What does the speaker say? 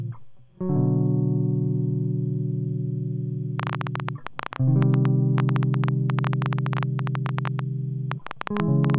(no speech)